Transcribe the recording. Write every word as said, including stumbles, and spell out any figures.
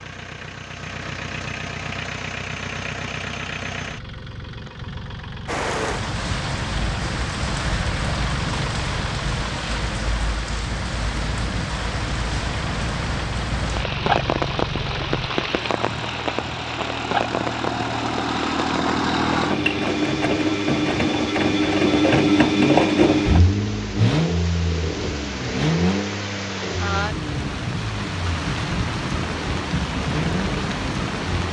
(no speech)